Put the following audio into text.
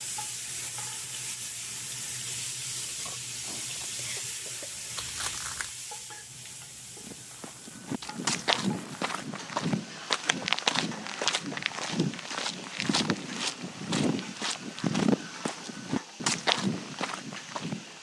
(no speech)